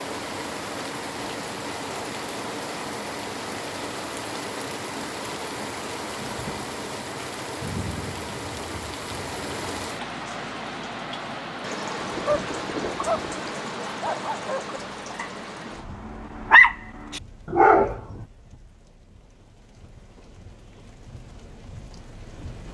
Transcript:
(no speech)